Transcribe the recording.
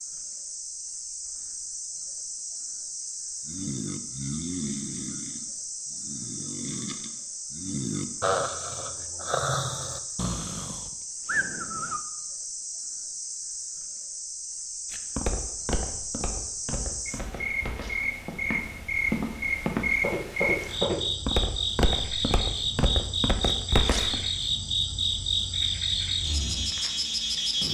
(no speech)